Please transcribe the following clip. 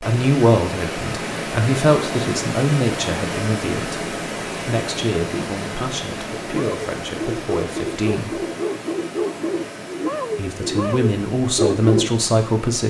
A new world opened, and he felt that its own nature had been revealed. Next year he formed a passionate but pure friendship with a boy of 15. Leave the two women also the menstrual cycle persists.